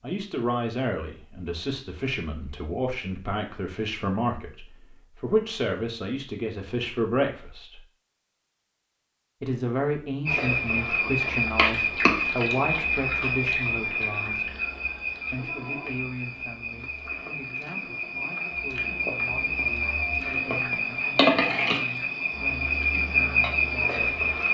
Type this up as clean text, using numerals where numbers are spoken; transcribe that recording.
I used to rise early and assist the fishermen to wash and pack their fish for market, for which service I used to get a fish for breakfast. It is a very ancient myth Christianized, a widespread tradition localized. Every Aryan family, from the example of private clothing or market wool, or the payment of an inheritance, rent, insurance, whatever,